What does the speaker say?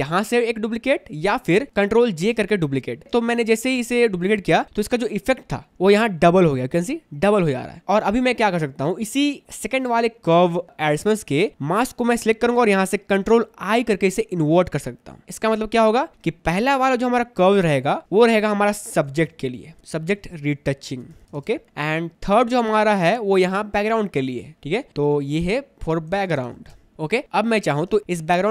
यहाँ से एक डुप्लीकेट या फिर कंट्रोल जे करके डुप्लीकेट। तो मैंने जैसे ही इसे डुप्लीकेट किया तो इसका जो इफेक्ट था वो यहाँ डबल हो गया, कैन सी डबल हो जा रहा है। और अभी मैं क्या कर सकता हूँ, इसी सेकंड वाले कर्व एडसमस के मास्क को मैं सिलेक्ट करूंगा और यहाँ से कंट्रोल आई करके इसे इन्वर्ट कर सकता हूँ। इसका मतलब क्या होगा कि पहला वाला जो हमारा कर्व रहेगा वो रहेगा हमारा सब्जेक्ट के लिए, subject retouching, okay. And third जो हमारा है वो यहाँ बैकग्राउंड के लिए, ठीक है। तो ये है फॉर बैकग्राउंड, ओके। अब मैं चाहूँ तो इस बैकग्राउंड